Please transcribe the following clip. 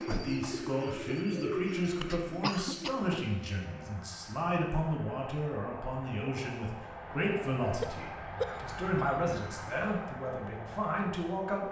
With these skull shoes, the creatures could perform astonishing journeys and slide upon the water or upon the ocean with great velocity. Just during my residence there, the weather being fine, to walk out